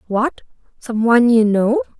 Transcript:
What? Someone you know?